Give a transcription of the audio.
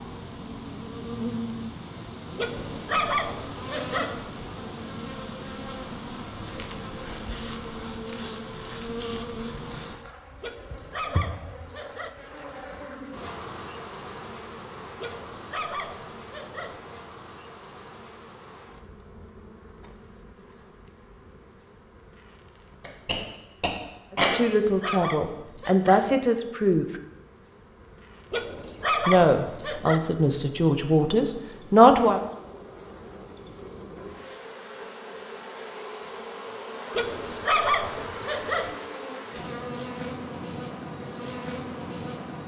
Too little trouble, and thus it is proved. No, answered Mr. George Waters, not one.